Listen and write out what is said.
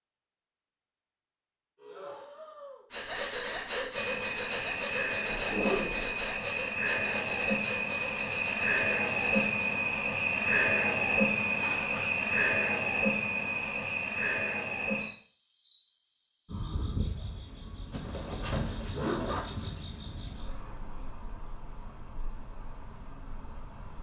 (no speech)